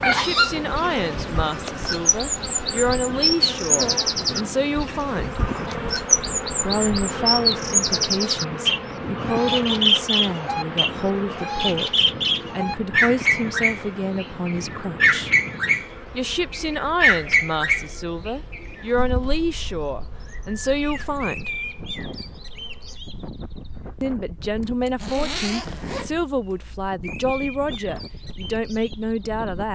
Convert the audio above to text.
The ship's in irons, Master Silver. You're on a lee shore, and so you'll find. Growling the foulest imprecations, he crawled along the sand till he got hold of the porch, and could hoist himself again upon his crutch. Your ship's in irons, Master Silver. You're on a lee shore, and so you'll find. But gentlemen of fortune, Silver would fly the Jolly Roger. You don't make no doubt of that.